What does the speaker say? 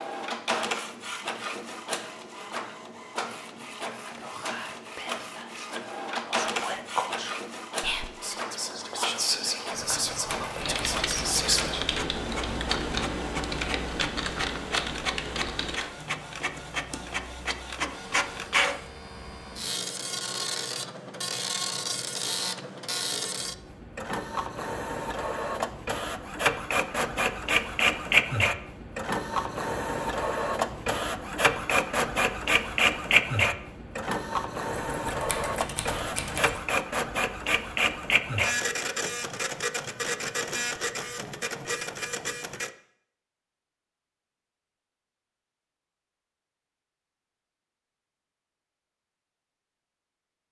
(no speech)